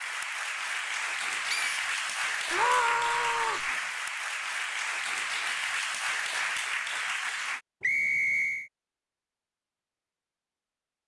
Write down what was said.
(no speech)